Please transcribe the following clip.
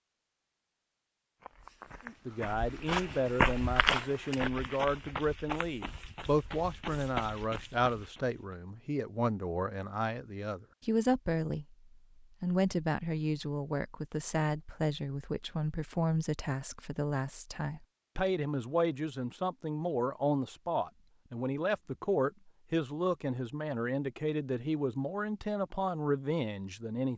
the guide any better than my position in regard to Griffin Leeds. Both Washburn and I rushed out of the stateroom, he at one door and I at the other. She was up early, and went about her usual work with the sad pleasure with which one performs a task for the last time. Paid him his wages and something more on the spot, and when he left the court, his look and his manner indicated that he was more intent upon revenge than anything